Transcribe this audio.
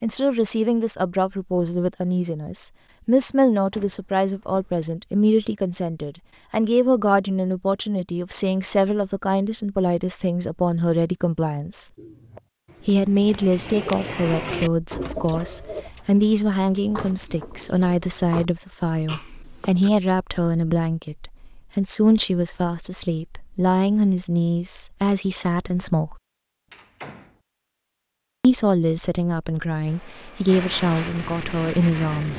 Instead of receiving this abrupt proposal with uneasiness, Miss Milner, to the surprise of all present, immediately consented, and gave her guardian an opportunity of saying several of the kindest and politest things upon her ready compliance. He had made Liz take off her wet clothes, of course, and these were hanging from sticks on either side of the fire, and he had wrapped her in a blanket, and soon she was fast asleep, lying on his knees as he sat and smoked. He saw Liz sitting up and crying. He gave a shout and caught her in his arms.